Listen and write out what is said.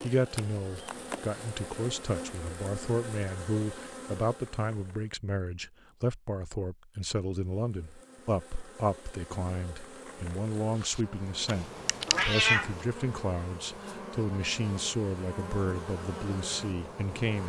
He got into close touch with a Barthorpe man who, about the time of Brake's marriage, left Barthorpe and settled in London. Up they climbed, in one long sweeping ascent, passing through drifting clouds, till the machine soared like a bird above the blue sea, and came